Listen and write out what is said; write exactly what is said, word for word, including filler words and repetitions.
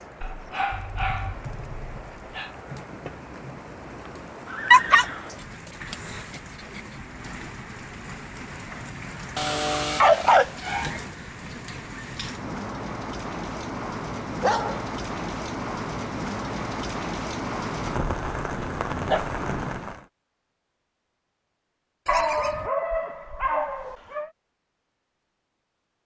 (no speech)